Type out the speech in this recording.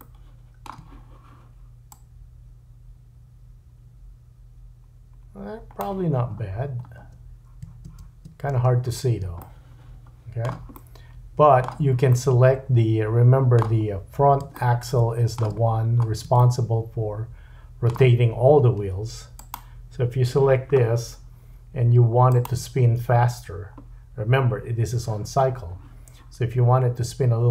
Probably not bad. Kind of hard to see though. Okay, but you can select the, remember the front axle is the one responsible for rotating all the wheels. So if you select this and you want it to spin faster, remember this is on cycle. So if you want it to spin a little